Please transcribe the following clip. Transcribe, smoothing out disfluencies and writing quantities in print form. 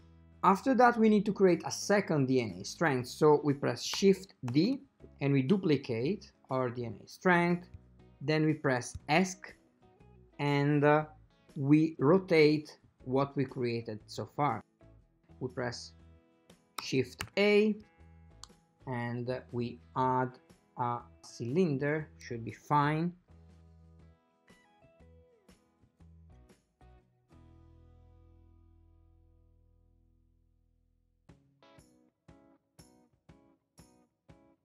After that, we need to create a second DNA strength. So we press Shift D and we duplicate our DNA strength. Then we press ESC and we rotate what we created so far. We press Shift A and we add a cylinder, should be fine.